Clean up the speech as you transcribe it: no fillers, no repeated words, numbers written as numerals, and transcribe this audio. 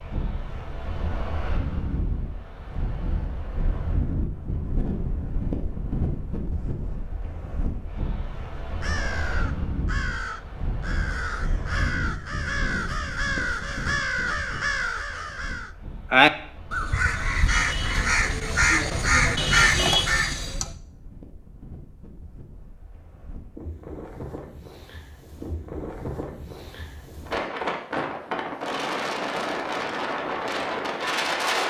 (no speech)